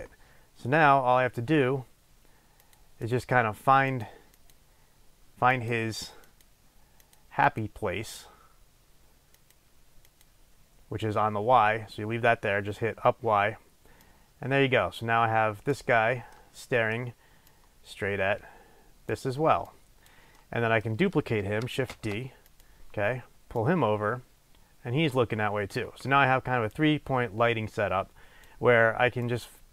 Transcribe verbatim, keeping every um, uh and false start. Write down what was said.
So now all I have to do is just kind of find find his happy place, which is on the Y. So you leave that there, just hit up Y, and there you go. So now I have this guy staring straight at this as well. And then I can duplicate him, Shift D, okay, pull him over, and he's looking that way too. So now I have kind of a three-point lighting setup where I can just